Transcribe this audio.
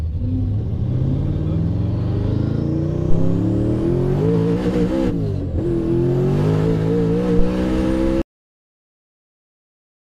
(no speech)